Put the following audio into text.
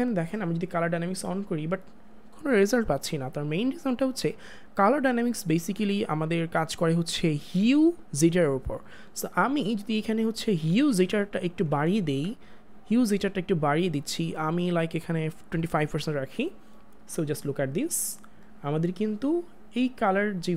দেখেন আমি যদি কালার ডাইনামিক্স অন করি বাট কোনো রেজাল্ট পাচ্ছি না। তার মেইন রিজনটা হচ্ছে কালার ডাইনামিক্স বেসিক্যালি আমাদের কাজ করে হচ্ছে হিউ জিটার উপর। সো আমি যদি এখানে হচ্ছে হিউ জিটারটা একটু বাড়িয়ে দেই, হিউ জিটারটা একটু বাড়িয়ে দিচ্ছি, আমি লাইক এখানে 25% রাখি। So just look at this, আমাদের কিন্তু এই কালার যে